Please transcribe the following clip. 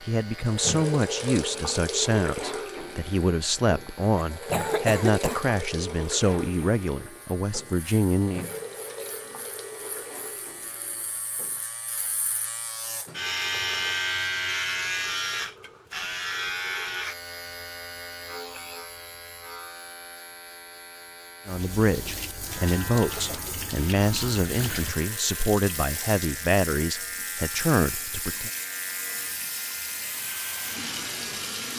He had become so much used to such sounds that he would have slept on had not the crashes been so irregular. A West Virginian named on the bridge, and in boats, and masses of infantry supported by heavy batteries had turned to protect.